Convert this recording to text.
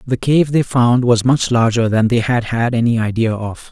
The cave they found was much larger than they had any idea of.